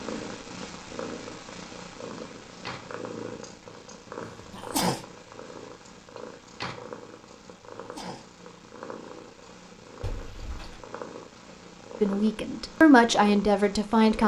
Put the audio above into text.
Weekend. For much I endeavored to find